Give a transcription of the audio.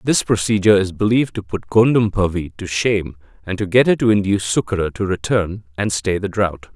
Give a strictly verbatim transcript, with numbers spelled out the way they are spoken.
This procedure is believed to put Gondompavi to shame and to get her to induce Sukara to return and stay the drought.